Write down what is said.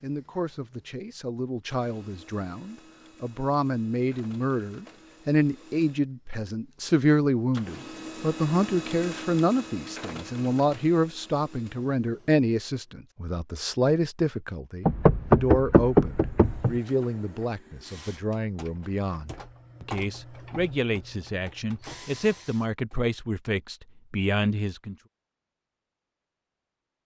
In the course of the chase, a little child is drowned, a Brahmin maiden murdered, and an aged peasant severely wounded. But the hunter cares for none of these things and will not hear of stopping to render any assistance. Without the slightest difficulty, the door opened, revealing the blackness of the drying room beyond. Case regulates his action as if the market price were fixed beyond his control.